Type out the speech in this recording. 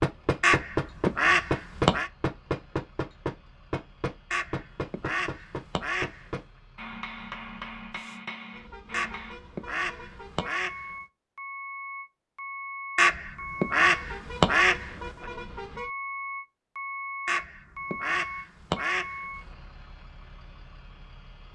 (no speech)